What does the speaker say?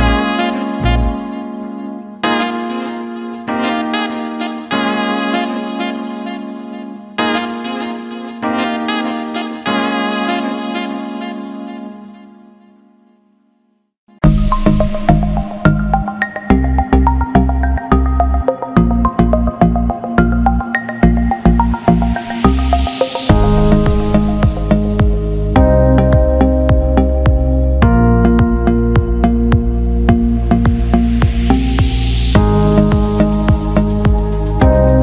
(no speech)